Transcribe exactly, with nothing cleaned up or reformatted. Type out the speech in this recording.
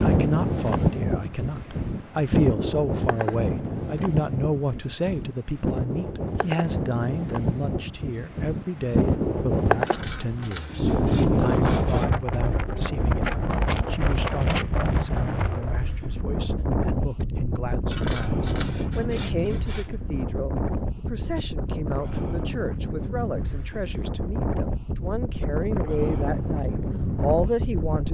I cannot, Father dear, I cannot. I feel so far away. I do not know what to say to the people I meet. He has dined and lunched here every day for the last ten years. Time went by without her perceiving it. She was startled by the sound of her master's voice and looked in glad surprise. When they came to the cathedral, the procession came out from the church with relics and treasures to meet them, one carrying away that night all that he wanted